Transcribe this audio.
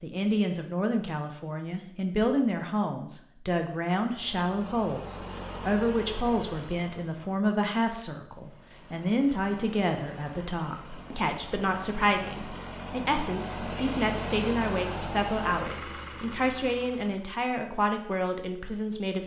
The Indians of Northern California, in building their homes, dug round, shallow holes, over which poles were bent in the form of a half circle, and then tied together at the top. Catch, but not surprising. In essence, these nets stayed in our wake for several hours, incarcerating an entire aquatic world in prisons made of